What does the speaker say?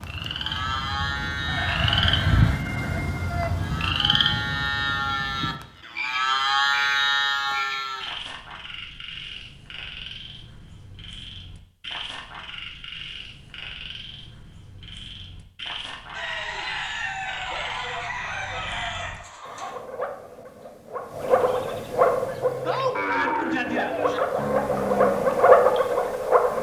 Tahu kan kejadian?